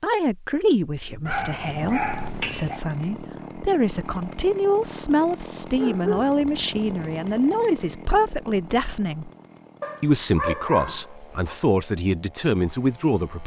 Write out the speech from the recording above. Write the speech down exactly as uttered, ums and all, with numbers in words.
"I agree with you, Mister Hale," said Fanny. "There is a continual smell of steam and oily machinery, and the noise is perfectly deafening." He was simply cross, and thought that he had determined to withdraw the proposal.